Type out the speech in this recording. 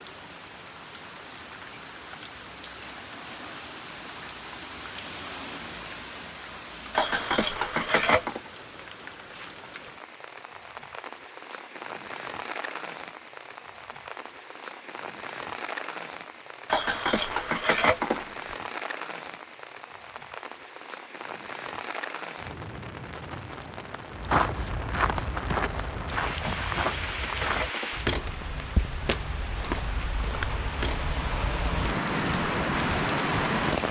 (no speech)